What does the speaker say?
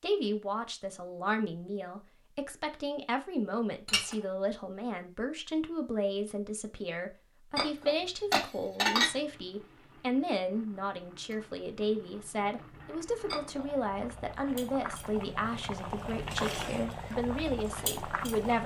Davy watched this alarming meal, expecting every moment to see the little man burst into a blaze and disappear, but he finished his coal in safety, and then, nodding cheerfully at Davy, said, "It was difficult to realize that under this lay the ashes of the great Shakespeare, who had been really asleep, who would never